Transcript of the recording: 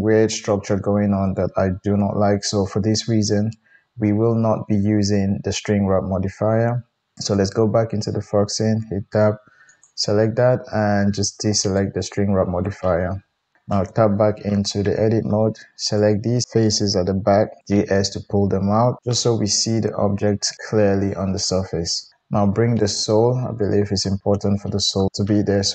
weird structure going on that I do not like. So for this reason, we will not be using the string wrap modifier. So let's go back into the Fox scene, hit tab, select that, and just deselect the string wrap modifier. Now tap back into the edit mode, select these faces at the back, GS to pull them out, just so we see the object clearly on the surface. Now bring the sole. I believe it's important for the sole to be there.